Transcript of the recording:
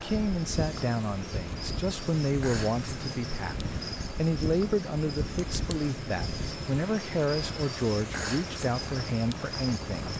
came and sat down on things just when they were wanted to be tapped, and he labored under the fixed belief that, whenever Harris or George reached out their hand for anything,